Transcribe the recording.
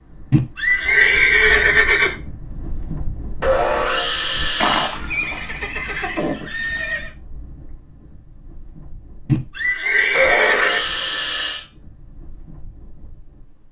(no speech)